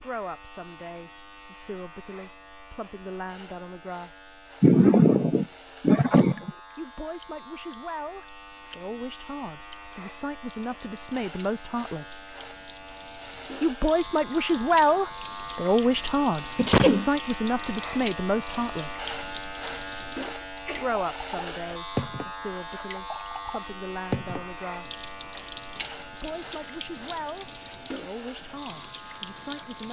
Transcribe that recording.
Grow up someday, said Cyril bitterly, plumping the lamb down on the grass. You boys might wish as well. They all wished hard, for the sight was enough to dismay the most heartless. You boys might wish as well. They all wished hard, for the sight was enough to dismay the most heartless. Grow up someday, said Cyril bitterly, plumping the lamb down on the grass. Boys might wish as well. They all wished hard, for the sight was enough